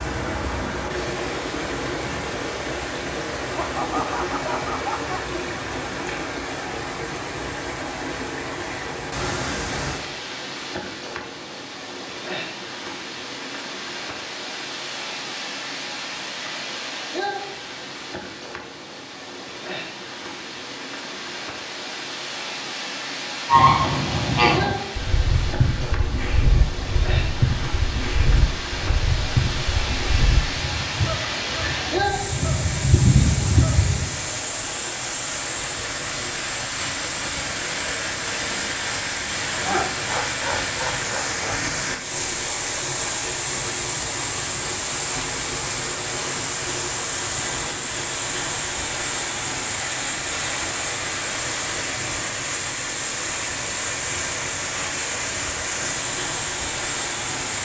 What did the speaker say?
(no speech)